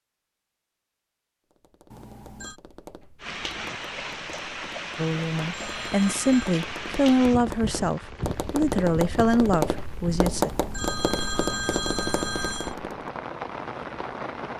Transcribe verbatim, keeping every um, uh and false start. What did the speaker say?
woman and simply fell in love herself, literally fell in love with Yusuf.